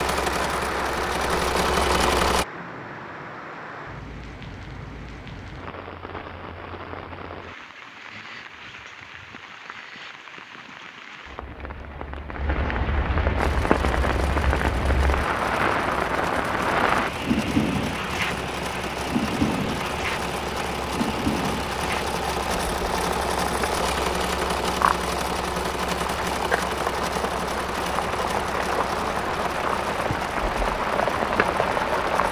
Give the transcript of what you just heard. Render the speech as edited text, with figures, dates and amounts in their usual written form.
(no speech)